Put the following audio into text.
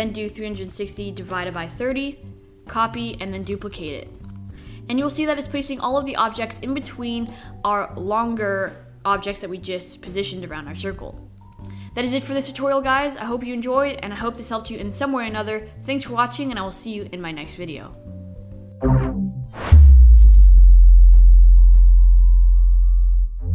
Then do 360 divided by 30, copy, and then duplicate it. And you'll see that it's placing all of the objects in between our longer objects that we just positioned around our circle. That is it for this tutorial, guys. I hope you enjoyed, and I hope this helped you in some way or another. Thanks for watching, and I will see you in my next video.